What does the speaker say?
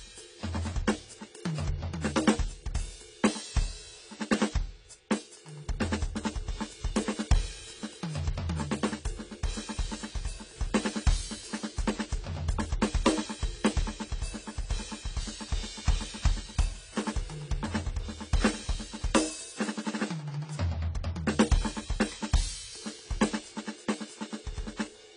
(no speech)